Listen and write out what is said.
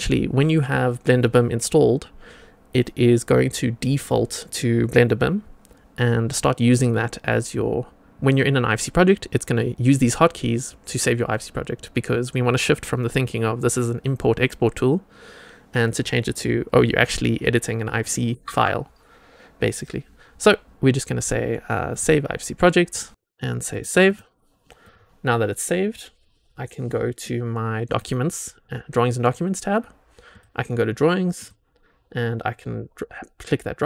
Actually, when you have Blender BIM installed, it is going to default to Blender BIM and start using that as your, when you're in an IFC project, it's going to use these hotkeys to save your IFC project, because we want to shift from the thinking of this is an import-export tool and to change it to, oh, you're actually editing an IFC file, basically. So we're just going to say save IFC project and say save. Now that it's saved, I can go to my documents, drawings and documents tab. I can go to drawings and I can click that